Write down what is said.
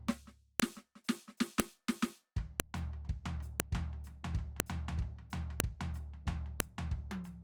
(no speech)